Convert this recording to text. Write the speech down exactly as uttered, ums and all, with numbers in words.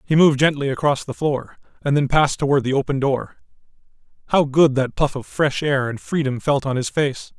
He moved gently across the floor, and then passed toward the open door. How good that puff of fresh air and freedom felt on his face!